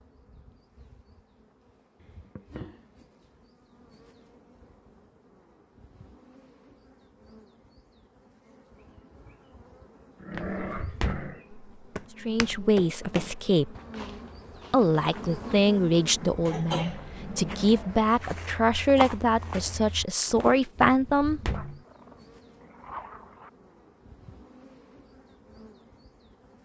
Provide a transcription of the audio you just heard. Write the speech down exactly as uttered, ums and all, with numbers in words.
Strange ways of escape. A likely thing, raged the old man. To give back a treasure like that for such a sorry phantom?